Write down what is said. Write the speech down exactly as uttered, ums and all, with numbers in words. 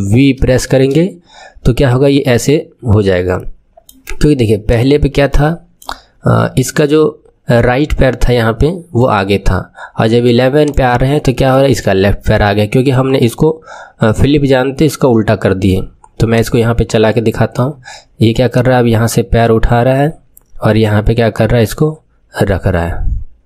We press करेंगे तो क्या होगा, ये ऐसे हो जाएगा। क्योंकि देखिए पहले पे क्या था, आ, इसका जो राइट पैर था यहाँ पे वो आगे था, और जब इलेवन पे आ रहे हैं तो क्या हो रहा है, इसका लेफ्ट पैर आ गया, क्योंकि हमने इसको फ्लिप जानते इसका उल्टा कर दिए। तो मैं इसको यहाँ पे चला के दिखाता हूँ। ये क्या कर रहा है, अब यहाँ से पैर उठा रहा है और यहाँ पे क्या कर रहा है, इसको रख रहा है।